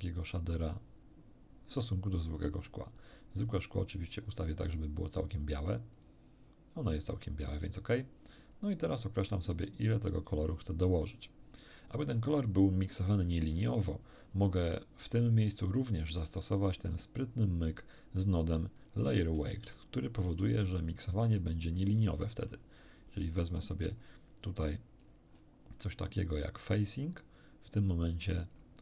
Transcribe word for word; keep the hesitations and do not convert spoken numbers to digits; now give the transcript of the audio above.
lekkiego shadera w stosunku do zwykłego szkła. Zwykłe szkło oczywiście ustawię tak, żeby było całkiem białe. Ono jest całkiem białe, więc ok. No i teraz określam sobie, ile tego koloru chcę dołożyć. Aby ten kolor był miksowany nieliniowo, mogę w tym miejscu również zastosować ten sprytny myk z nodem Layer Weight, który powoduje, że miksowanie będzie nieliniowe wtedy. Jeżeli wezmę sobie tutaj coś takiego jak Facing, w tym momencie